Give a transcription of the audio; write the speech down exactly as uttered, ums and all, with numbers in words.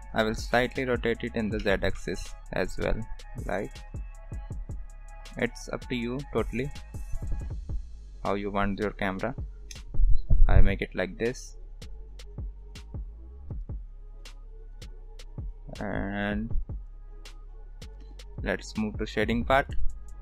I will slightly rotate it in the z-axis as well, like it's up to you totally how you want your camera. I make it like this, and let's move to shading part.